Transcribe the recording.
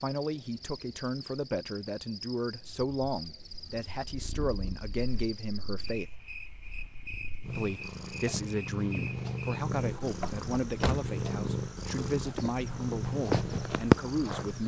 Finally he took a turn for the better that endured so long that Hattie Sterling again gave him her faith. "Louis, this is a dream, for how could I hope that one of the Caliphate house should visit my humble home and carouse with